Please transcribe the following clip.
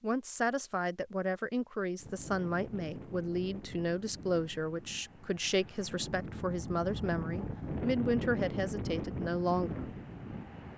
Once satisfied that whatever inquiries the son might make would lead to no disclosure which could shake his respect for his mother's memory, Midwinter had hesitated no longer.